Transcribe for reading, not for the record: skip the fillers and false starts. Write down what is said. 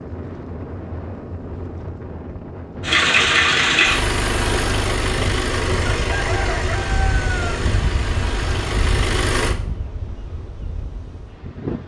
(no speech)